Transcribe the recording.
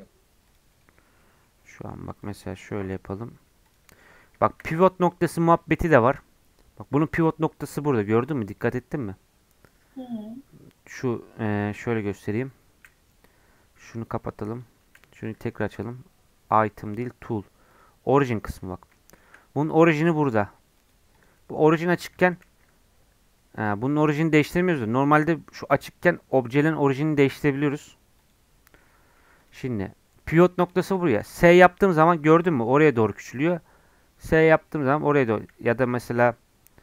Şu an bak mesela şöyle yapalım. Bak pivot noktası muhabbeti de var. Bak bunun pivot noktası burada, gördün mü? Dikkat ettin mi? Hı. Şu şöyle göstereyim. Şunu kapatalım. Şunu tekrar açalım. Item değil, tool. Origin kısmı bak. Bunun orijini burada. Bu orijin açıkken bunun orijini değiştirmiyoruz. Normalde şu açıkken objelerin orijini değiştirebiliyoruz. Şimdi pivot noktası buraya. S yaptığım zaman gördün mü? Oraya doğru küçülüyor. S yaptığım zaman oraya doğru. Ya da mesela